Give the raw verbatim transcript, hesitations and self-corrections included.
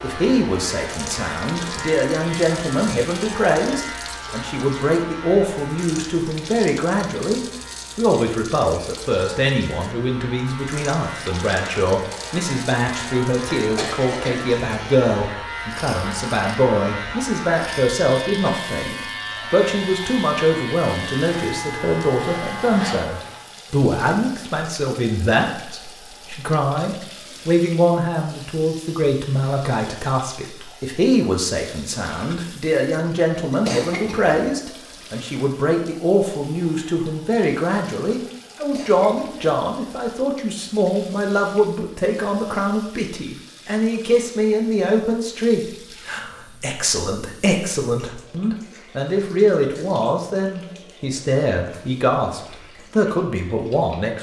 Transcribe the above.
If he was safe and sound, dear young gentleman, heaven be praised, and she would break the awful news to him very gradually. We always repulse at first anyone who intervenes between us and Bradshaw. Missus Batch, through her tears, called Katie a bad girl, and Clarence a bad boy. Missus Batch herself did not faint, but she was too much overwhelmed to notice that her daughter had done so. "Do I mix myself in that?" she cried, waving one hand towards the great malachite casket. If he was safe and sound, dear young gentleman, heaven be praised, and she would break the awful news to him very gradually. "Oh, John, John, if I thought you small, my love would take on the crown of pity, and he kissed me in the open street." Excellent, excellent. And if real it was, then he stared, he gasped. There could be but one